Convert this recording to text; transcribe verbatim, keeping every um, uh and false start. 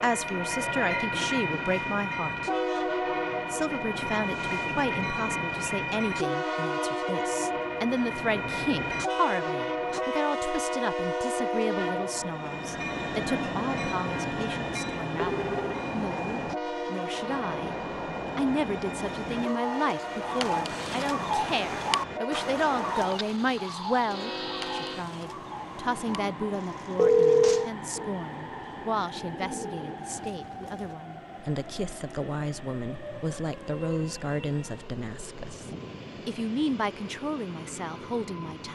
As for your sister, I think she will break my heart. Silverbridge found it to be quite impossible to say anything in answer to this. And then the thread kinked horribly and got all twisted up in disagreeable little snarls that took all Polly's patience to unravel. No, nor should I. I never did such a thing in my life before. I don't care. I wish they'd all go. They might as well, she cried, tossing that boot on the floor in intense scorn, while she investigated the state of the other one. And the kiss of the wise woman was like the rose gardens of Damascus. If you mean by controlling myself, holding my tongue,